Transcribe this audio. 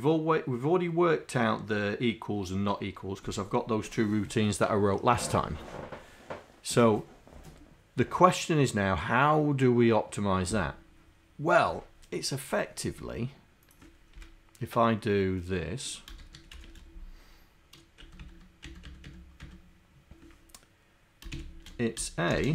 We've already worked out the equals and not equals because I've got those two routines that I wrote last time. So the question is now, how do we optimize that? Well, it's effectively, if I do this, it's A